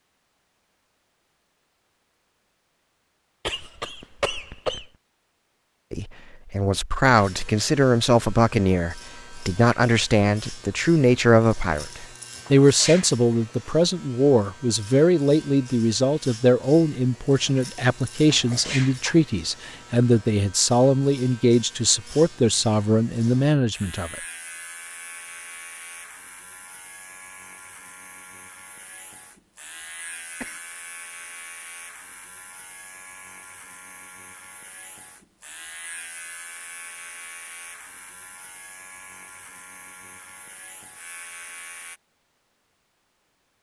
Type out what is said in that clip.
and was proud to consider himself a buccaneer, did not understand the true nature of a pirate. They were sensible that the present war was very lately the result of their own importunate applications and entreaties, and that they had solemnly engaged to support their sovereign in the management of it.